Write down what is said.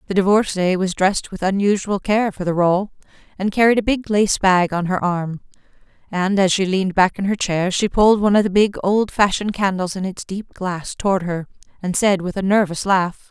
The divorcee was dressed with unusual care for the role, and carried a big lace bag on her arm. And as she leaned back in her chair, she pulled one of the big old-fashioned candles in its deep glass toward her, and said with a nervous laugh,